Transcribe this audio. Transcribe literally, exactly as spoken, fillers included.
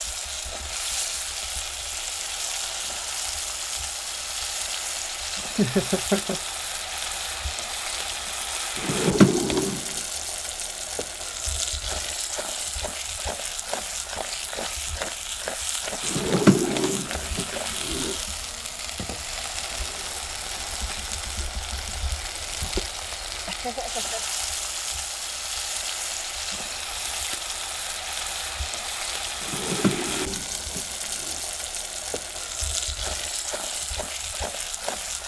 (no speech)